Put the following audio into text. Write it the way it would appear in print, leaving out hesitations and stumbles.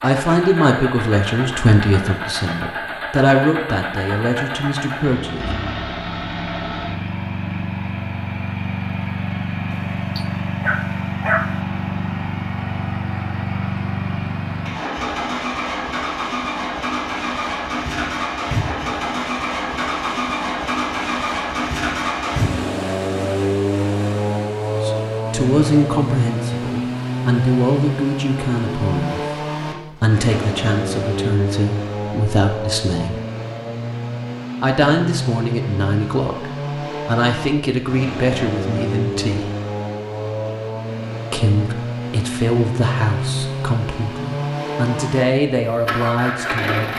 I find in my book of letters, 20th of December, that I wrote that day a letter to Mr. Burgess. To us incomprehensible, and do all the good you can upon earth, and take the chance of eternity without dismay. I dined this morning at 9 o'clock, and I think it agreed better with me than tea. Killed, it filled the house completely, and today they are obliged to work